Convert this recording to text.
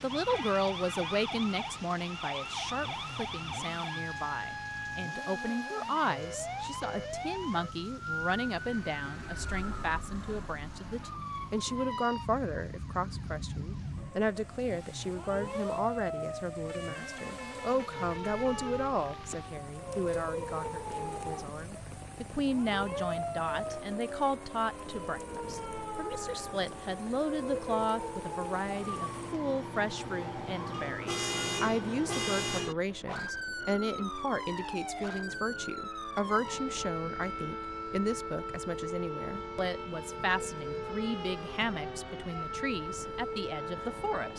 The little girl was awakened next morning by a sharp clicking sound nearby, and opening her eyes, she saw a tin monkey running up and down, a string fastened to a branch of the tree. And she would have gone farther if cross-questioned, and have declared that she regarded him already as her lord and master. "Oh, come, that won't do at all," said Harry, who had already got her in with his arm. The Queen now joined Dot, and they called Tot to breakfast. For Mr. Split had loaded the cloth with a variety of cool, fresh fruit and berries. "I have used the word preparations, and it in part indicates Fielding's virtue, a virtue shown, I think, in this book as much as anywhere." Split was fastening 3 big hammocks between the trees at the edge of the forest.